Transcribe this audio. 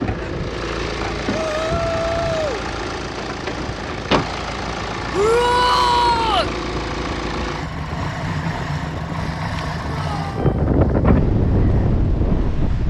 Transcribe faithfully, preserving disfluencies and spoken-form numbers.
(no speech)